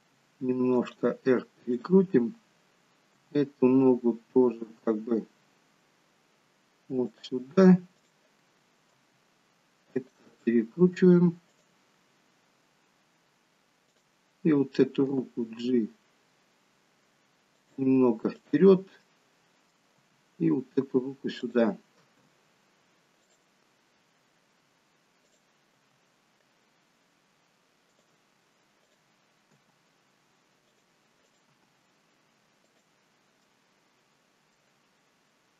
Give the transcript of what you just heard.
немножко R прикрутим. Эту ногу тоже как бы вот сюда. Это перекручиваем. И вот эту руку G немного вперед. И вот эту руку сюда.